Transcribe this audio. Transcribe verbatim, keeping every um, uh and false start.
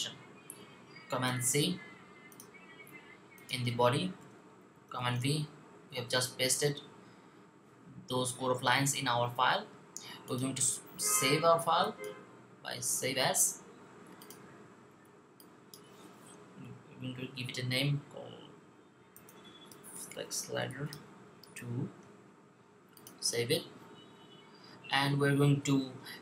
command C in the body, command V, we have just pasted those code of lines in our file. We're going to save our file by save as. We're going to give it a name called FlexLadder two. Save it, and we're going to